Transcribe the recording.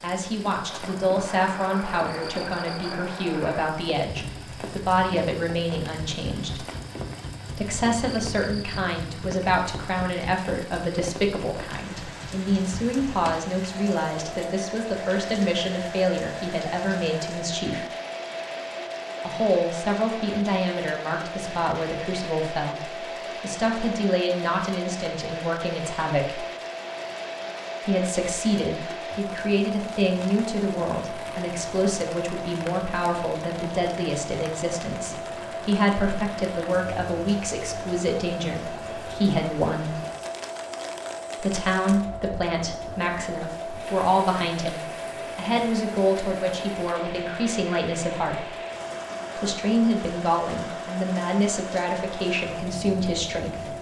As he watched, the dull saffron powder took on a deeper hue about the edge, the body of it remaining unchanged. Excess of a certain kind was about to crown an effort of a despicable kind. In the ensuing pause, Noakes realized that this was the first admission of failure he had ever made to his chief. A hole several feet in diameter marked the spot where the crucible fell. The stuff had delayed not an instant in working its havoc. He had succeeded. He had created a thing new to the world, an explosive which would be more powerful than the deadliest in existence. He had perfected the work of a week's exquisite danger. He had won. The town, the plant, Maxinev, were all behind him. Ahead was a goal toward which he bore with increasing lightness of heart. The strain had been galling, and the madness of gratification consumed his strength.